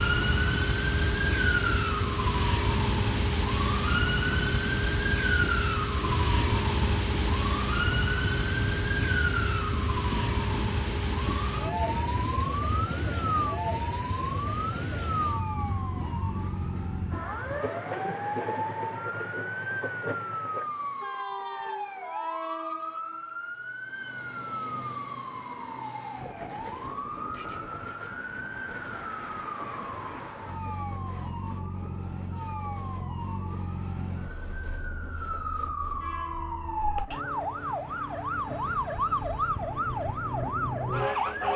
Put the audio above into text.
(no speech)